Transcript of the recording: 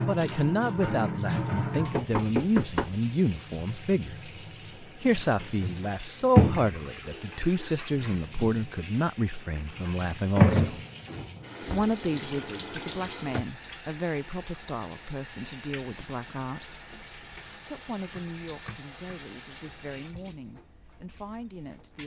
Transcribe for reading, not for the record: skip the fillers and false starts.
but I cannot without laughing think of them amusing and uniform figures. Here Safie laughed so heartily that the two sisters and the porter could not refrain from laughing also. One of these wizards was a black man, a very proper style of person to deal with the black art. Got one of the New York City dailies of this very morning, and find in it the